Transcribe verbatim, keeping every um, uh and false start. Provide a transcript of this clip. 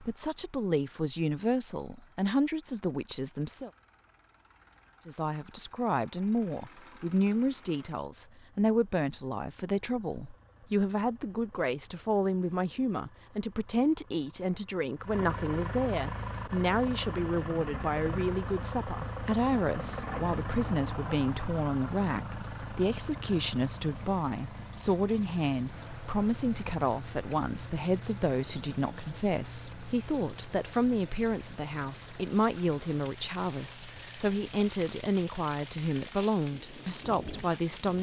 But such a belief was universal, and hundreds of the witches themselves, as I have described, and more, with numerous details, and they were burnt alive for their trouble. You have had the good grace to fall in with my humour, and to pretend to eat and to drink when nothing was there. Now you shall be rewarded by a really good supper." At Arras, while the prisoners were being torn on the rack, the executioner stood by, sword in hand, promising to cut off at once the heads of those who did not confess. He thought that from the appearance of the house it might yield him a rich harvest, so he entered and inquired to whom it belonged. Stopped by the astonishing